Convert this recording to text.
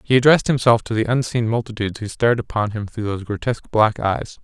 He addressed himself to the unseen multitudes who stared upon him through those grotesque black eyes.